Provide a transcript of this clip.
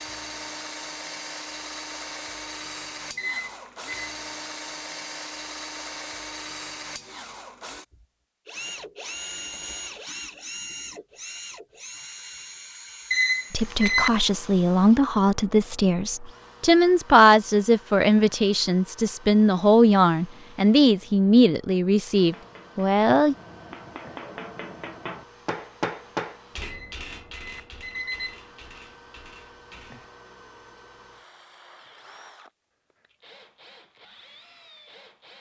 Tiptoed cautiously along the hall to the stairs. Timmons paused as if for invitations to spin the whole yarn, and these he immediately received. Well,